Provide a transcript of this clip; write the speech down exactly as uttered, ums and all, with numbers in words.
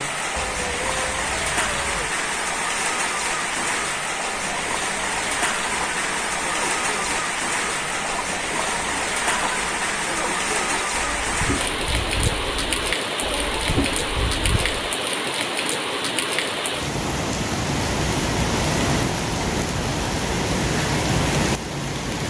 (no speech)